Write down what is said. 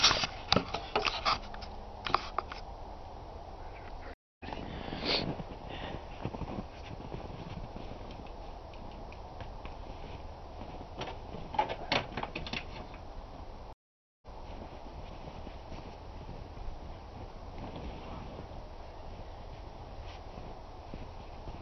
(no speech)